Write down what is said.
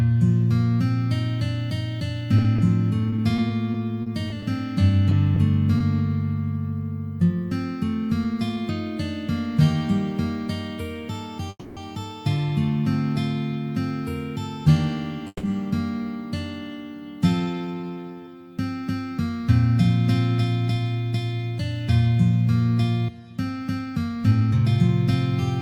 (no speech)